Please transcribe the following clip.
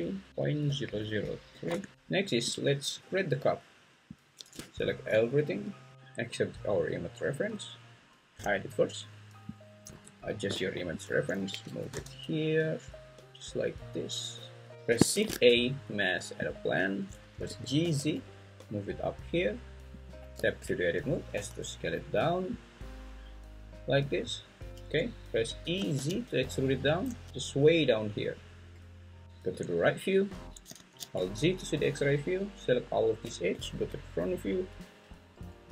0.003. Next is let's create the cup. Select everything except our image reference. Hide it first. Adjust your image reference. Move it here, just like this. Press Shift A, mask, add a plan. Press GZ, move it up here. Tap video edit mode, S to scale it down, like this. Okay, press EZ to extrude it down, just way down here. Go to the right view, Alt Z to see the X-ray view, select all of this edge, go to the front view,